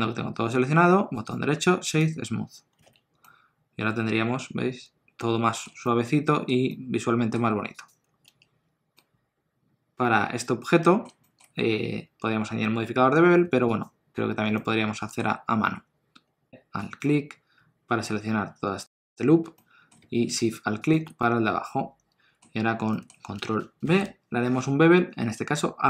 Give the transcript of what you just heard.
Lo tengo todo seleccionado, botón derecho, Shade Smooth. Y ahora tendríamos, ¿veis? Todo más suavecito y visualmente más bonito. Para este objeto podríamos añadir un modificador de bevel, pero bueno, creo que también lo podríamos hacer a mano. Al clic para seleccionar todo este loop y Shift al clic para el de abajo. Y ahora con Control B le haremos un bevel, en este caso a